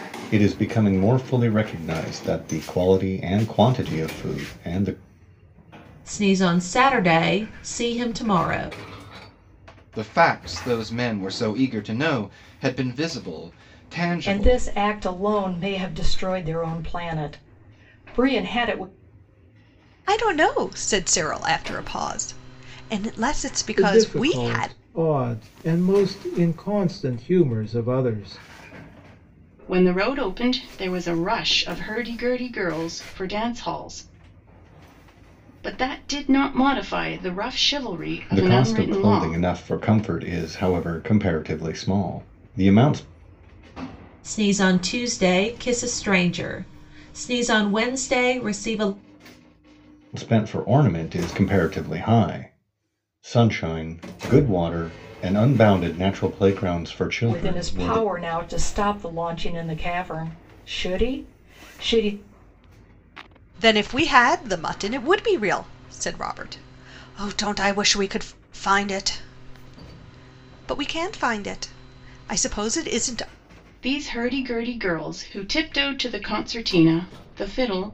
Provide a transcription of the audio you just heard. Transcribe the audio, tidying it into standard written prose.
It is becoming more fully recognized that the quality and quantity of food and the sneeze on Saturday, see him tomorrow. The facts those men were so eager to know had been visible, tangible. And this act alone may have destroyed their own planet. Brian had it with... I don't know, said Cyril after a pause. And unless it's because we had... odd, and most inconstant humors of others. When the road opened, there was a rush of hurdy-gurdy girls for dance halls. But that did not modify the rough chivalry of an unwritten law. The cost of clothing enough for comfort is, however, comparatively small. The amount... Sneeze on Tuesday, kiss a stranger. Sneeze on Wednesday, receive a... spent for ornament is comparatively high. Sunshine, good water, and unbounded natural playgrounds for children. Within his power now to stop the launching in the cavern. Should he? Should he? Then if we had the mutton, it would be real, said Robert. Oh, don't I wish we could find it. But we can't find it. I suppose it isn't... These hurdy-gurdy girls who tiptoed to the concertina, the fiddle,